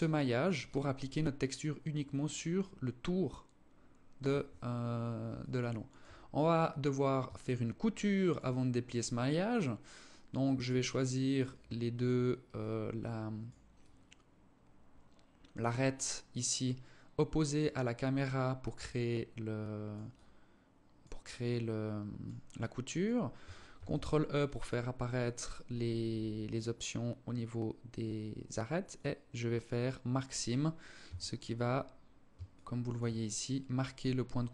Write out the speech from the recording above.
ce maillage pour appliquer notre texture uniquement sur le tour de l'anneau. On va devoir faire une couture avant de déplier ce maillage. Donc je vais choisir les deux, l'arête ici opposée à la caméra pour créer la couture. CTRL E pour faire apparaître les options au niveau des arêtes. Et je vais faire Mark Sim, ce qui va, comme vous le voyez ici, marquer le point de